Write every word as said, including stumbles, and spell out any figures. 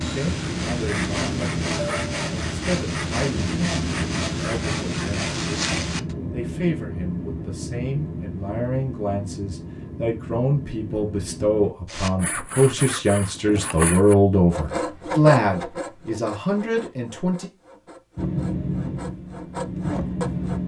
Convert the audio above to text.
Okay? They favor him with the same admiring glances that grown people bestow upon precocious youngsters the world over. Lad is a hundred and twenty...